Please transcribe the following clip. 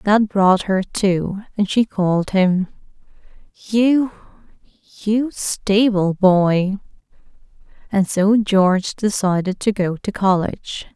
That brought her to, and she called him, You stable boy. And so George decided to go to college.